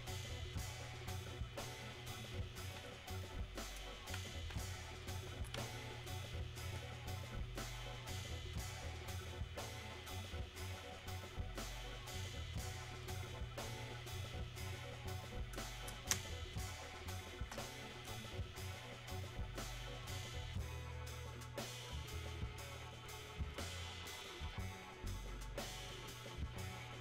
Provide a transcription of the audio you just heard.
(no speech)